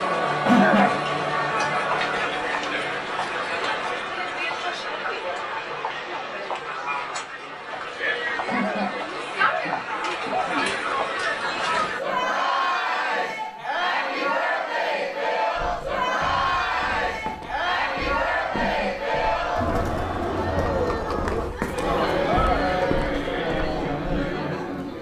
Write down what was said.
(no speech)